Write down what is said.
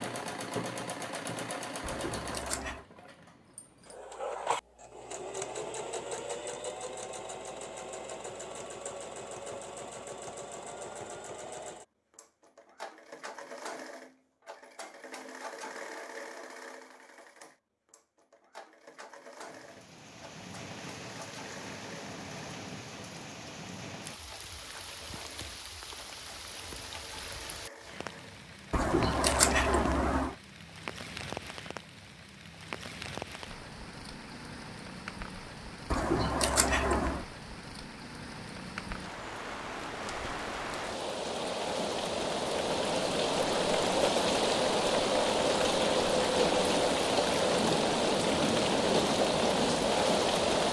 (no speech)